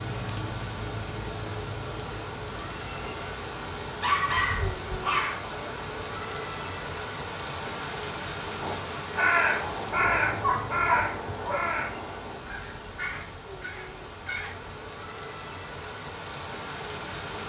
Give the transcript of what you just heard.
(no speech)